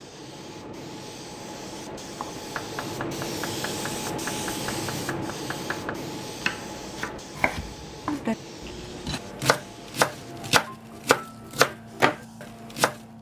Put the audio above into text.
(no speech)